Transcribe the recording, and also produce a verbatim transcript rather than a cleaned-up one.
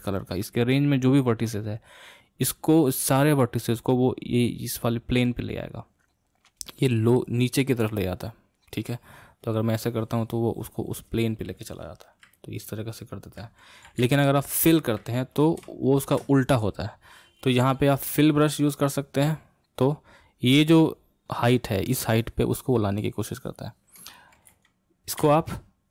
Colour का। इसके range में जो भी वर्टिसेस है इसको सारे वर्टिसेस को वो ये इस वाले प्लेन पे ले आएगा, ये लो नीचे की तरफ ले जाता है, ठीक है। तो अगर मैं ऐसे करता हूँ तो वो उसको उस प्लेन पे लेके चला जाता है, तो इस तरीके से कर देता है। लेकिन अगर आप फिल करते हैं तो वो उसका उल्टा होता है। तो यहाँ पे आप फिल ब्रश यूज़ कर सकते हैं, तो ये जो हाइट है इस हाइट पे उसको लाने की कोशिश करता है। इसको आप